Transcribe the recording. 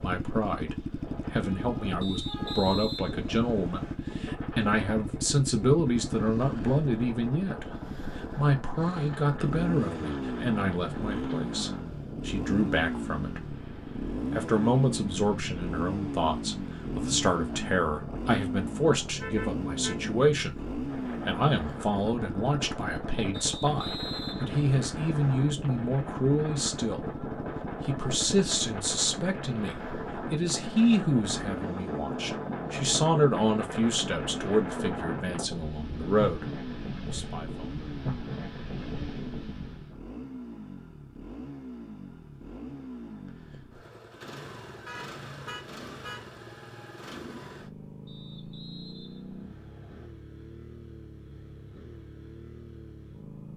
my pride. Heaven help me, I was brought up like a gentlewoman, and I have sensibilities that are not blunted even yet. My pride got the better of me, and I left my place. She drew back from it. After a moment's absorption in her own thoughts, with a start of terror, I have been forced to give up my situation, and I am followed and watched by a paid spy, but he has even used me more cruelly still. He persists in suspecting me. It is he who is having me watched. She sauntered on a few steps toward the figure advancing along the road. The spy phone.